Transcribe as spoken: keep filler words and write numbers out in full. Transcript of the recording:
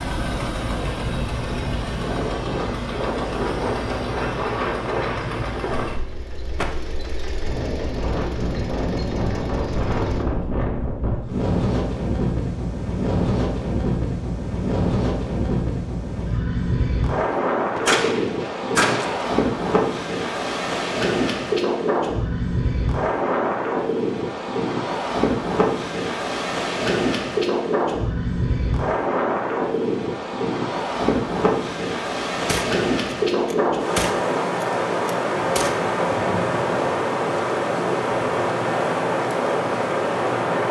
(no speech)